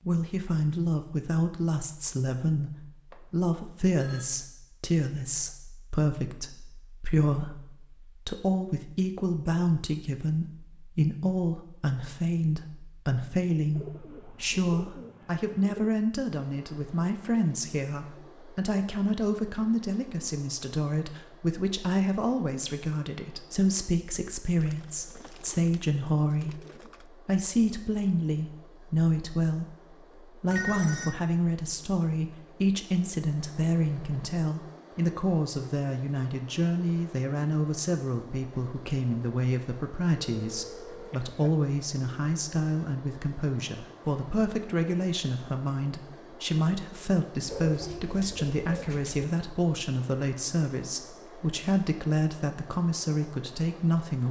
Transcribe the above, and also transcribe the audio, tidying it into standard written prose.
Will he find love without lust's leaven, love fearless, tearless, perfect, pure, to all with equal bounty given, in all unfeigned, unfailing, sure? I have never entered on it with my friends here, and I cannot overcome the delicacy, Mr. Dorrit, with which I have always regarded it. So speaks experience, sage and hoary. I see it plainly, know it well, like one for having read a story, each incident therein can tell. In the course of their united journey, they ran over several people who came in the way of the proprieties, but always in a high style and with composure. For the perfect regulation of her mind, she might have felt disposed to question the accuracy of that portion of the late service which had declared that the commissary could take nothing